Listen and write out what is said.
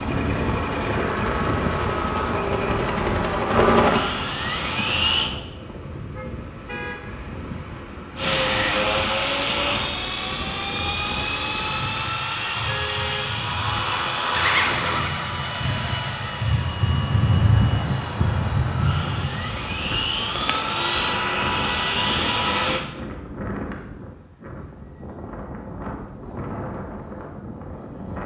(no speech)